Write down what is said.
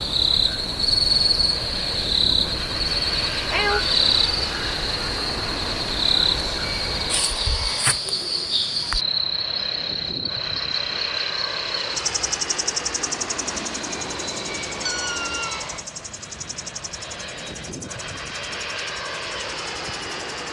(no speech)